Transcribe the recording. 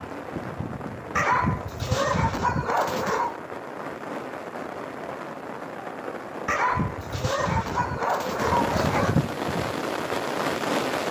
(no speech)